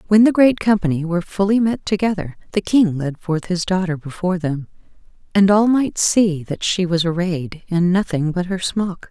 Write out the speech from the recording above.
When the great company were fully met together, the king led forth his daughter before them, and all might see that she was arrayed in nothing but her smock.